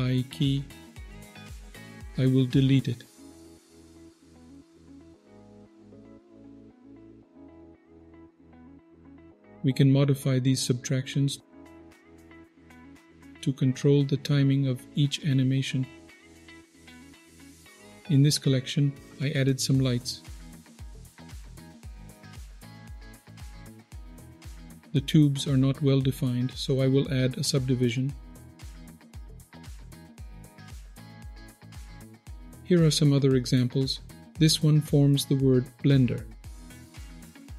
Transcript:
I key, I will delete it. We can modify these subtractions to control the timing of each animation. In this collection, I added some lights. The tubes are not well defined, so I will add a subdivision. Here are some other examples. This one forms the word Blender.